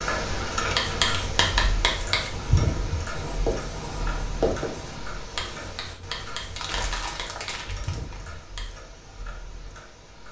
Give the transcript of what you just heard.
(no speech)